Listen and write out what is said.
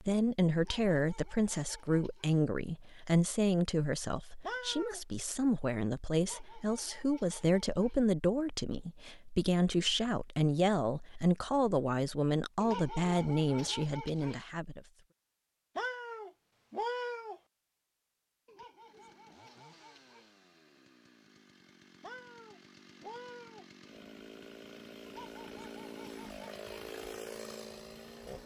Then, in her terror, the princess grew angry, and saying to herself, "She must be somewhere in the place, else who was there to open the door to me?" began to shout and yell and call the wise woman all the bad names she had been in the habit of